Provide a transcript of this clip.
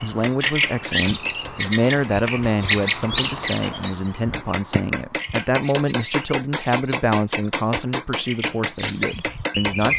His language was excellent, his manner that of a man who had something to say and was intent upon saying it. At that moment Mr. Tilden's habit of balancing caused him to pursue the course that he did, and it is not